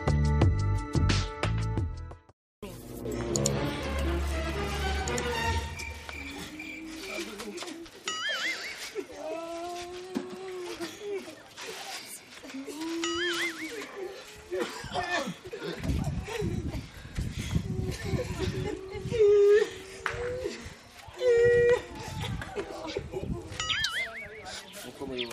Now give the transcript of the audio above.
(no speech)